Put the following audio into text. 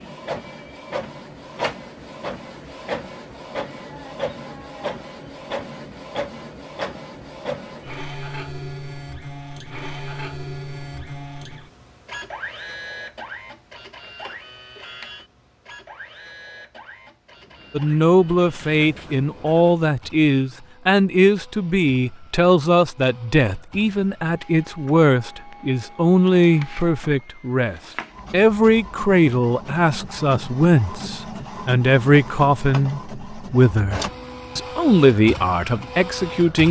The nobler faith in all that is and is to be tells us that death, even at its worst, is only perfect rest. Every cradle asks us whence, and every coffin whither. It's only the art of executing